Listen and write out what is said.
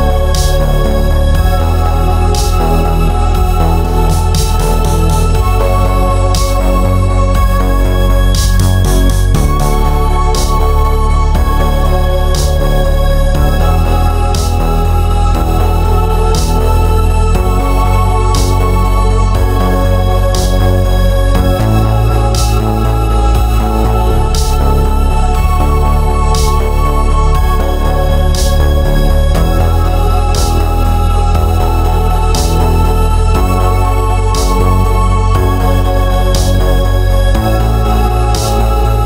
(no speech)